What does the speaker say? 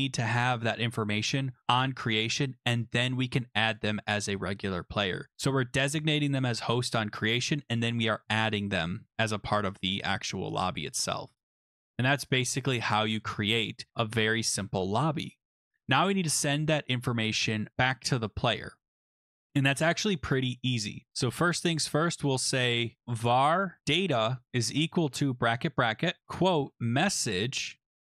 need to have that information on creation, and then we can add them as a regular player. So we're designating them as host on creation, and then we are adding them as a part of the actual lobby itself. And that's basically how you create a very simple lobby. Now we need to send that information back to the player. And that's actually pretty easy. So first things first, we'll say var data is equal to bracket bracket quote message